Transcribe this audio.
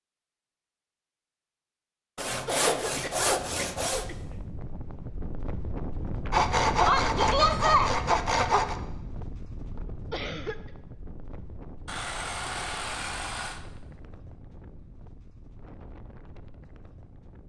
(no speech)